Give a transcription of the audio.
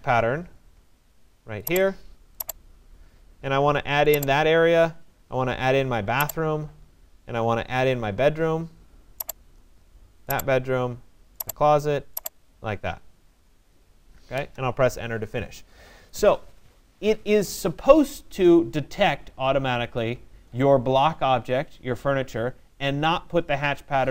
pattern right here. And I want to add in that area. I want to add in my bathroom. And I want to add in my bedroom, that bedroom, the closet, like that. Okay? And I'll press Enter to finish. So it is supposed to detect automatically your block object, your furniture, and not put the hatch pattern